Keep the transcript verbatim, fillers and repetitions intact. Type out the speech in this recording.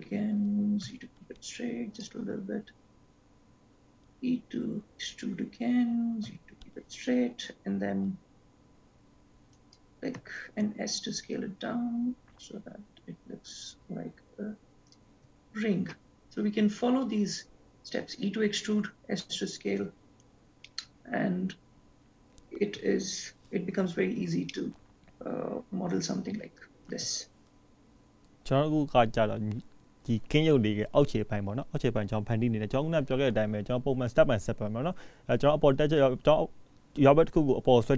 again, C two keep it straight just a little bit, E two extrude again, Z two keep it straight, and then click and S to scale it down so that it looks like a ring. So we can follow these steps, E to extrude, S to scale, and it is it becomes very easy to uh, model something like this. ကျွန်တော်ကကြာတော့ဒီကင်းရုပ်တွေကအောက်ခြေပိုင်းပေါ့နော်အောက်ခြေပိုင်းကျွန်တော်ဖန်တီးနေတယ်ကျွန်တော်ကပြောခဲ့တဲ့အတိုင်းပဲကျွန်တော်ပုံမှန် step by step ပဲပေါ့နော်အဲကျွန်တော်အပေါ်တက်ကျွန်တော်ရောက်ဘက်တစ်ခုကိုအပေါ်ဆွဲ